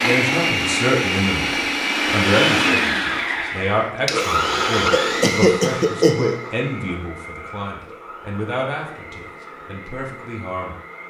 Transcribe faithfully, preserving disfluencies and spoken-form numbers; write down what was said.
There is nothing certain in them. Under any circumstances, they are excellent for the precious wit enviable for the climate, and without aftertaste, and perfectly harmless.